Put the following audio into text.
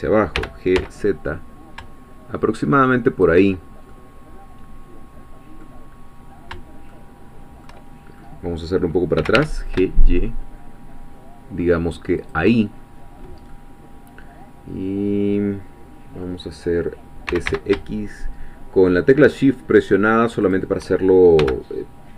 hacia abajo, GZ, aproximadamente por ahí. Vamos a hacerlo un poco para atrás, GY, digamos que ahí. Y vamos a hacer SX con la tecla Shift presionada solamente para hacerlo